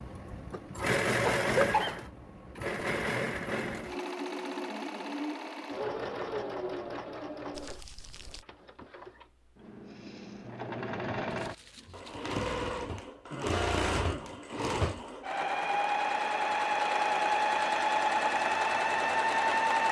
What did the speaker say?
(no speech)